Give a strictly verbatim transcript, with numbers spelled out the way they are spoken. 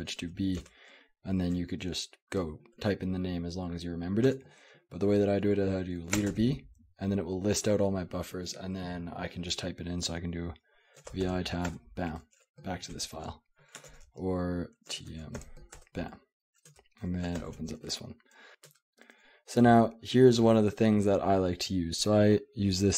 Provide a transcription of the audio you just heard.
to be, and then you could just go type in the name as long as you remembered it. But the way that I do it is I do liter B, and then it will list out all my buffers, and then I can just type it in. So I can do vi tab, bam, back to this file, or tm, bam, and then it opens up this one. So now here's one of the things that I like to use. So I use this